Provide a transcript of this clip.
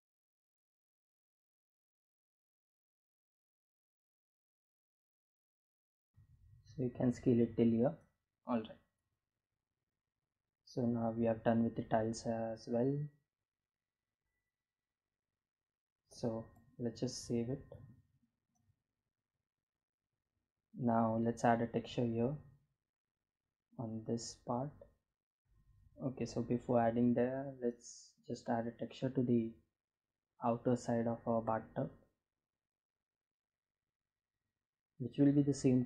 So you can scale it till here. Alright. So now we have done with the tiles as well. So let's just save it. Now let's add a texture here on this part. Okay, so before adding there, let's just add a texture to the outer side of our bathtub, which will be the same